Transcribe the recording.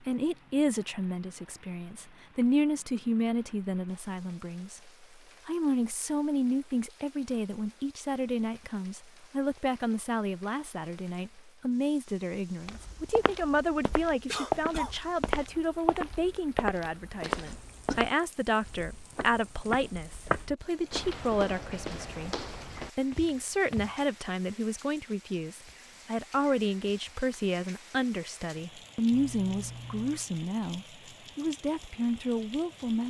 And it is a tremendous experience, the nearness to humanity that an asylum brings. I am learning so many new things every day that when each Saturday night comes, I look back on the Sally of last Saturday night, amazed at her ignorance. What do you think a mother would feel like if she found her child tattooed over with a baking powder advertisement? I asked the doctor, out of politeness, to play the chief role at our Christmas tree. And being certain ahead of time that he was going to refuse, I had already engaged Percy as an understudy. Amusing was gruesome now. It was death peering through a willful mask.